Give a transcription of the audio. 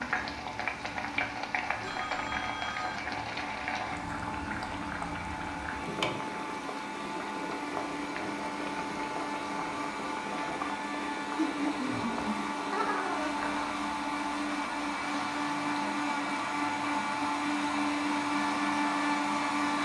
(no speech)